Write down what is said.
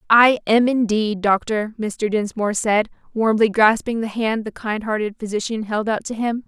"I am indeed, Doctor," Mr. Dinsmore said, warmly grasping the hand the kind-hearted physician held out to him.